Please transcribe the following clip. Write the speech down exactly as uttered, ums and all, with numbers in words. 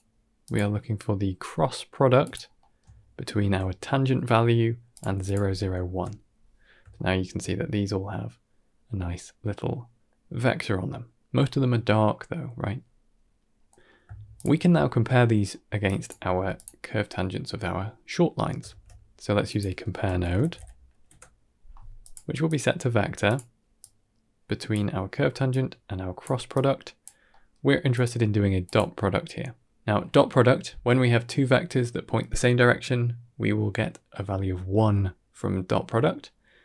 we are looking for the cross product between our tangent value and zero, zero, one. Now you can see that these all have a nice little vector on them. Most of them are dark though, right? We can now compare these against our curved tangents of our short lines. So let's use a compare node, which will be set to vector between our curved tangent and our cross product. We're interested in doing a dot product here. Now, dot product, when we have two vectors that point the same direction, we will get a value of one from dot product.